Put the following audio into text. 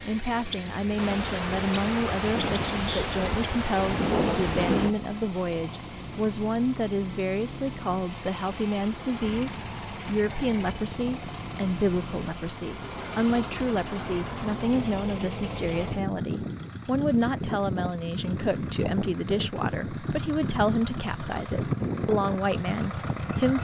In passing, I may mention that among the other afflictions that jointly compelled the abandonment of the voyage, was one that is variously called the healthy man's disease, European leprosy, and biblical leprosy. Unlike true leprosy, nothing is known of this mysterious malady. One would not tell a Melanesian cook to empty the dishwater, but he would tell him to capsize it. The long white man, him